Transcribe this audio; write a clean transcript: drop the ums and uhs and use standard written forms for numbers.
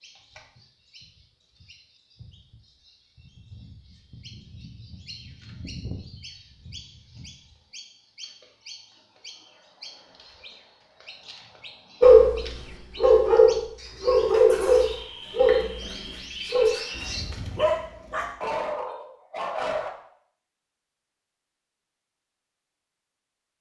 (no speech)